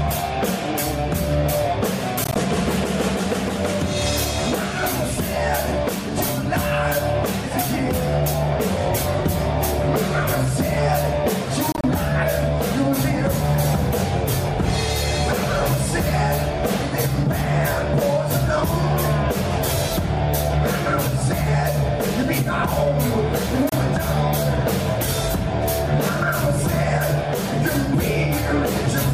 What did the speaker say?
(no speech)